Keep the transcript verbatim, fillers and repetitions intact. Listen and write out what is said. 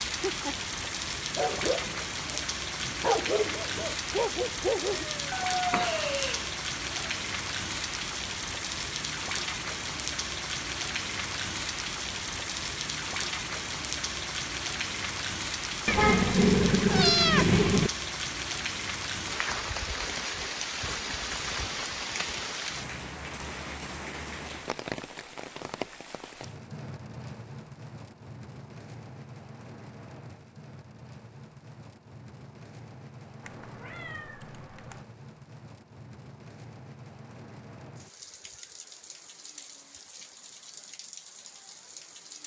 (no speech)